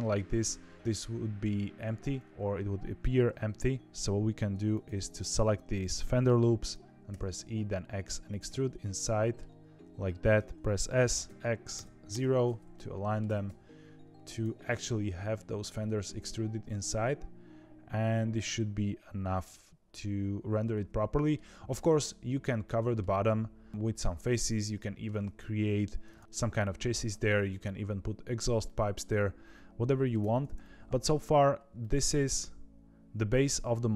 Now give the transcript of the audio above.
like this, this would be empty, or it would appear empty. So what we can do is to select these fender loops and press E, then X, and extrude inside like that. Press S, X, 0 to align them to actually have those fenders extruded inside, and this should be enough to render it properly. Of course, you can cover the bottom with some faces. You can even create some kind of chassis there. You can even put exhaust pipes there, whatever you want. But so far, this is the base of the